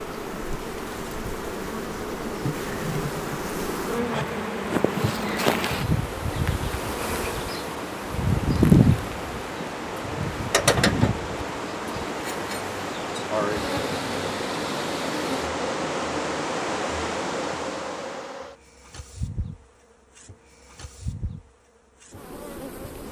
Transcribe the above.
(no speech)